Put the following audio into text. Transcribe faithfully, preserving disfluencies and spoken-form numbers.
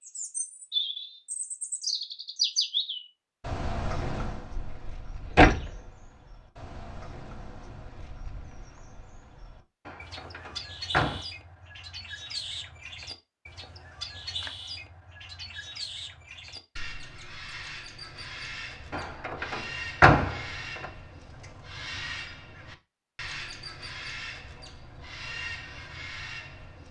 (no speech)